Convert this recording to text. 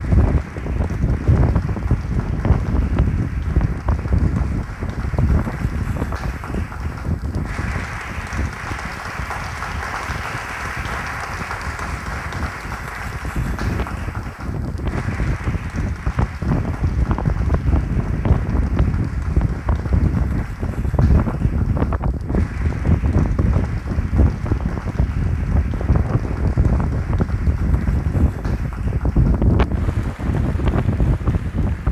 (no speech)